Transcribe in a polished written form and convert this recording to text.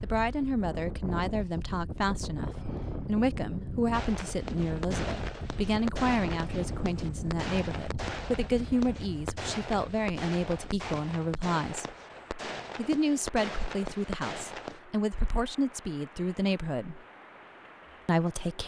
The bride and her mother could neither of them talk fast enough, and Wickham, who happened to sit near Elizabeth, began inquiring after his acquaintance in that neighbourhood, with a good-humoured ease which she felt very unable to equal in her replies. The good news spread quickly through the house, and with proportionate speed through the neighbourhood. "I will take